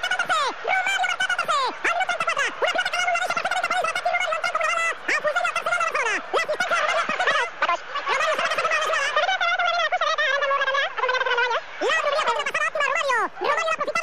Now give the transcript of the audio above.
(no speech)